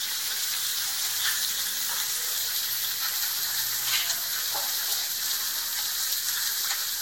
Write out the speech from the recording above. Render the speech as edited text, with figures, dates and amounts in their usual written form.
(no speech)